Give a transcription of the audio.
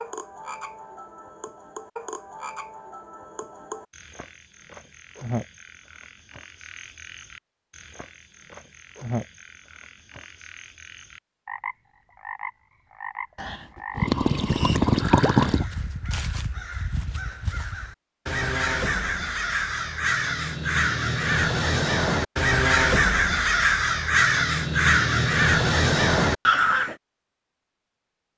(no speech)